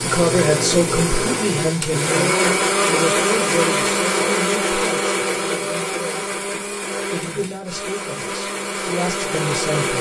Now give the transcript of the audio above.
Carter had so completely hemmed him in that he could not escape from us. He asked them to send for